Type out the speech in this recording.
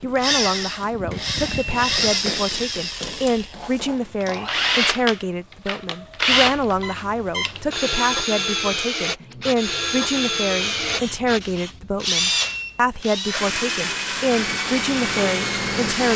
He ran along the high road, took the path he had before taken, and, reaching the ferry, interrogated the boatman. He ran along the high road, took the path he had before taken, and, reaching the ferry, interrogated the boatman.